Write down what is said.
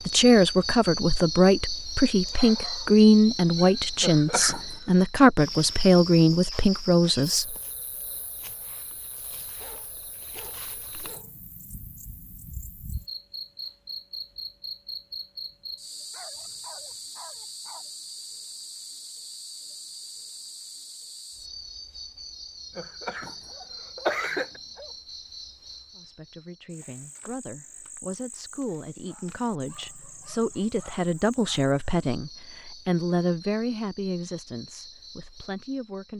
The chairs were covered with the bright, pretty pink, green, and white chintz, and the carpet was pale green with pink roses. Prospect of retrieving. Brother was at school at Eton College, so Edith had a double share of petting, and led a very happy existence, with plenty of work and